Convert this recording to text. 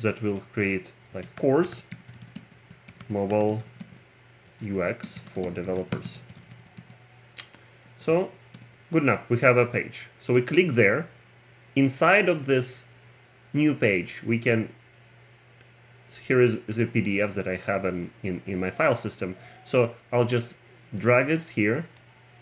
that will create like course mobile UX for developers. So good enough, we have a page. So we click there. Inside of this new page, we can, so here is a PDF that I have in my file system. So I'll just drag it here